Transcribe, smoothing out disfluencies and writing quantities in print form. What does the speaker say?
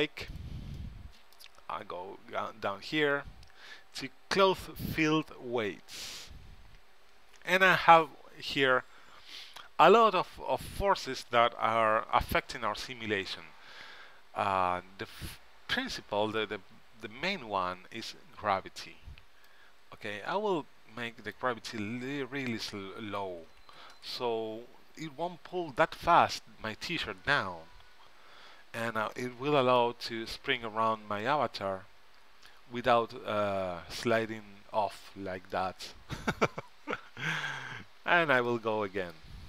I go down here to close field weights, and I have here a lot of forces that are affecting our simulation. The main one is gravity. Okay, I will make the gravity really low, so it won't pull that fast my t-shirt down, and it will allow to spring around my avatar without sliding off like that. And I will go again.